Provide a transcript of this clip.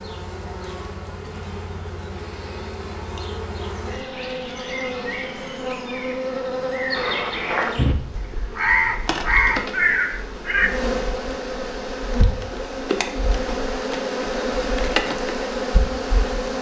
(no speech)